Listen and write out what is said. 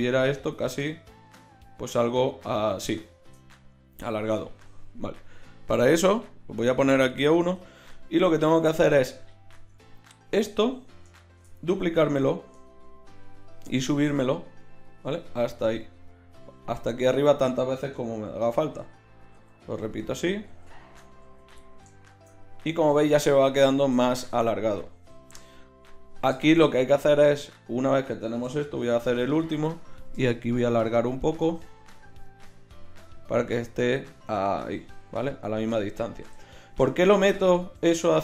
Y era esto casi, pues algo así, alargado. Vale. Para eso, voy a poner aquí a 1. Y lo que tengo que hacer es esto, duplicármelo y subírmelo, ¿vale? Hasta ahí. Hasta aquí arriba tantas veces como me haga falta. Lo repito así. Y como veis ya se va quedando más alargado. Aquí lo que hay que hacer es, una vez que tenemos esto, voy a hacer el último. Y aquí voy a alargar un poco para que esté ahí, ¿vale? A la misma distancia. ¿Por qué lo meto eso a